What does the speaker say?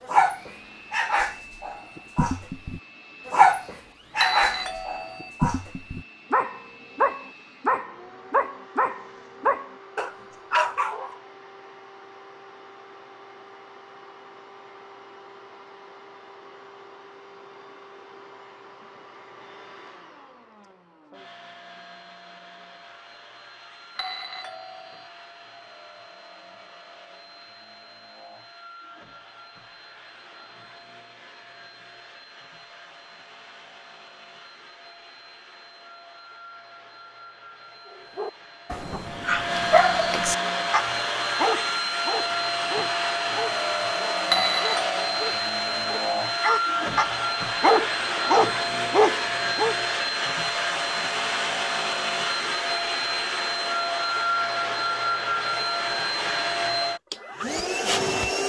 (no speech)